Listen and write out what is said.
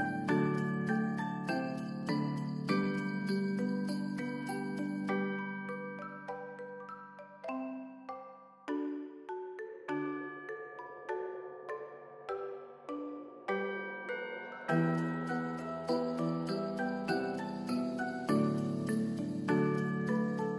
(no speech)